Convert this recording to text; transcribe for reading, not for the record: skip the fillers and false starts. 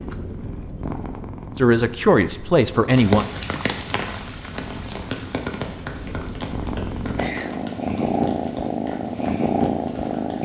There is a curious place for anyone.